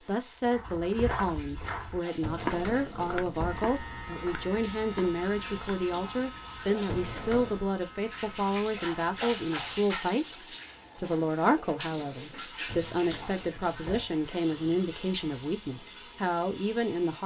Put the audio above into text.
Thus says the Lady of Holland, were it not better, Otto of Arkell, that we join hands in marriage before the altar, than that we spill the blood of faithful followers and vassals in a cruel fight? To the Lord Arkell, however, this unexpected proposition came as an indication of weakness. How, even in the